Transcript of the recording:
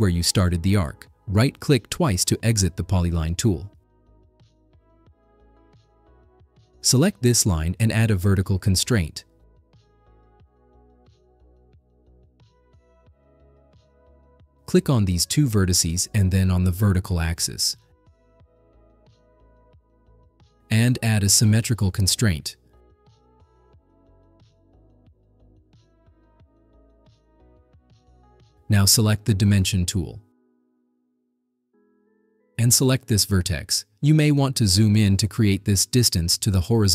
where you started the arc. Right-click twice to exit the polyline tool. Select this line and add a vertical constraint. Click on these two vertices and then on the vertical axis. And add a symmetrical constraint. Now select the Dimension tool. And select this vertex. You may want to zoom in to create this distance to the horizontal